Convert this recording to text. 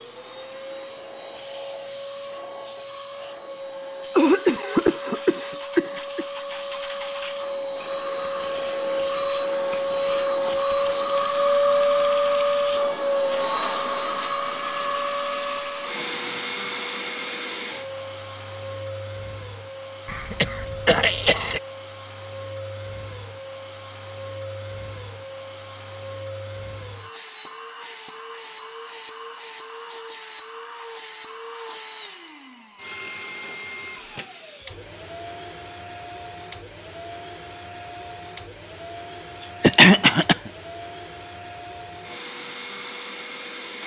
(no speech)